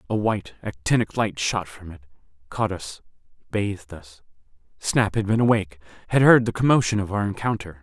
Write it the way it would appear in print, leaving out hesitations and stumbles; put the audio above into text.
A white, actinic light shot from it, caught us, bathed us. Snap had been awake, had heard the commotion of our encounter.